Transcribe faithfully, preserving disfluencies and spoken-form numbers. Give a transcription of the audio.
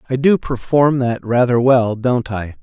I do perform that rather well, don't I?